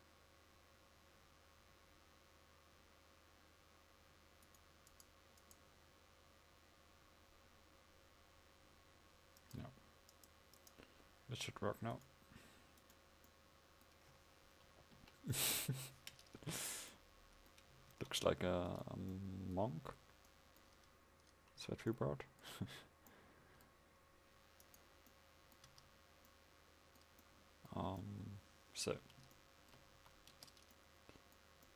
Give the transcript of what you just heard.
Yeah. This should work now. Looks like a monk. Set rebound. So